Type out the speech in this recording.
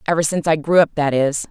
Ever since I grew up, that is.